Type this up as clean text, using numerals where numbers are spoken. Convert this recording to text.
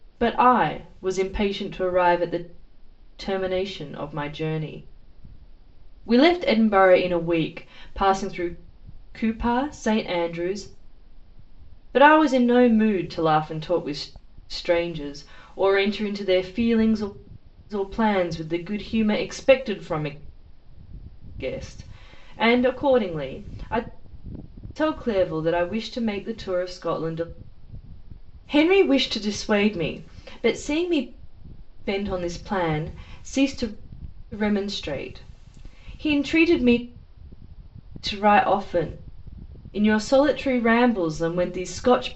But I was impatient to arrive at the termination of my journey. We left Edinburgh in a week, passing through Cupar, St. Andrews, but I was in no mood to laugh and talk with strangers, or enter into their feelings or plans with the good humour expected from a guest, and accordingly I told Clerval that I wished to make the tour of Scotland. Henry wished to dissuade me, but seeing me bent on this plan, ceased to remonstrate. He entreated me to write often. In your solitary rambles, and when these Scotch